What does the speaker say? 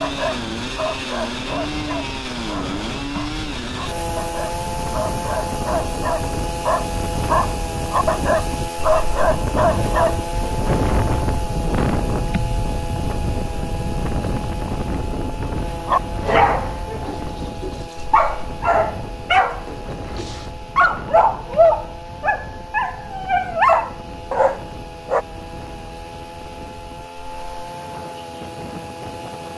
(no speech)